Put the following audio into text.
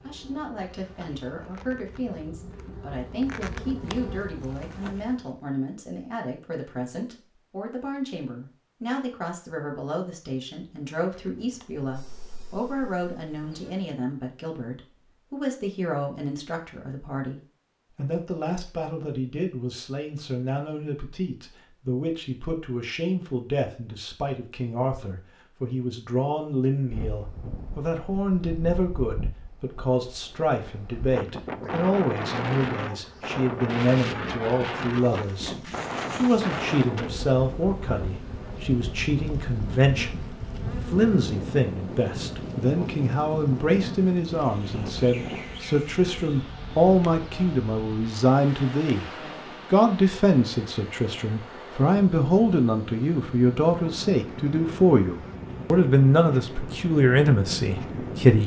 I should not like to offend her or hurt her feelings, but I think we'll keep you, dirty boy, and the mantle ornaments in the attic for the present, or the barn chamber." Now they crossed the river below the station and drove through East Beulah, over a road unknown to any of them but Gilbert, who was the hero and instructor of the party. And that the last battle that he did was slaying Sir Nano le Petit, the which he put to a shameful death in despite of King Arthur, for he was drawn limb-meal. For that horn did never good, but caused strife and debate, and always in her days she had been an enemy to all true lovers. She wasn't cheating herself or Cuddy, she was cheating convention, a flimsy thing at best. Then King Howell embraced him in his arms and said, "Sir Tristram, all my kingdom I will resign to thee." "God defend," said Sir Tristram, "for I am beholden unto you for your daughter's sake to do for you." There had been none of this peculiar intimacy. Kitty